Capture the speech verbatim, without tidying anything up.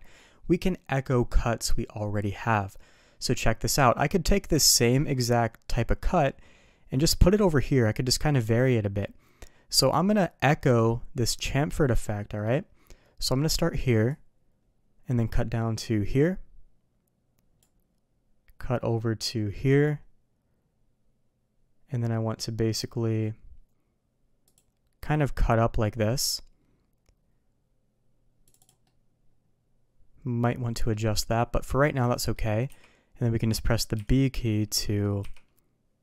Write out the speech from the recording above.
we can echo cuts we already have. So check this out. I could take this same exact type of cut and just put it over here. I could just kind of vary it a bit. So I'm going to echo this chamfered effect, all right? So I'm going to start here and then cut down to here, cut over to here, and then I want to basically kind of cut up like this. Might want to adjust that, but for right now that's okay. And then we can just press the B key to